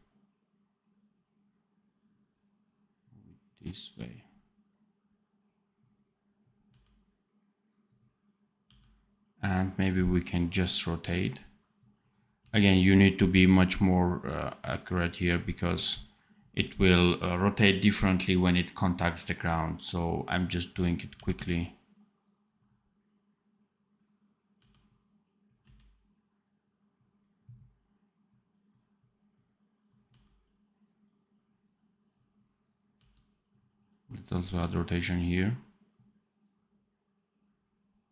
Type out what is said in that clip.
Move it this way. And maybe we can just rotate. Again, you need to be much more accurate here because it will rotate differently when it contacts the ground. So I'm just doing it quickly. Let's also add rotation here.